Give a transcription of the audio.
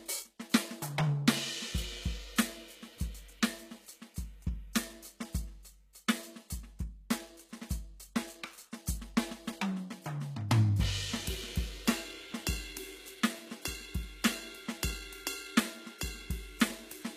(no speech)